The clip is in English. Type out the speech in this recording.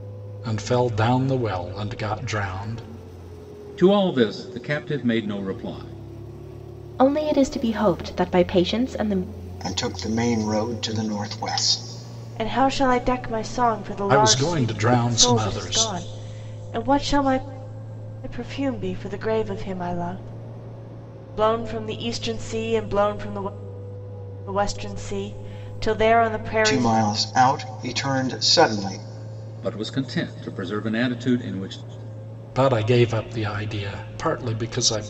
and fell down the well and got drowned. To all this the captive made no reply. Only it is to be hoped that by patience and took the main road to the northwest. And how shall I deck my song for the large I was going to drown some others. Gone? And what shall my perfume be for the grave of him I love? Blown from the eastern sea and blown from the western sea, till there on the prairie 2 miles out he turned suddenly, but was content to preserve an attitude in which... But I gave up the idea, partly because I